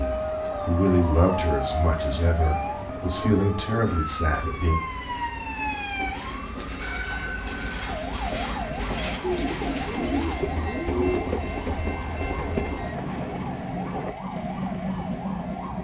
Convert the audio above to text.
who really loved her as much as ever, was feeling terribly sad at being...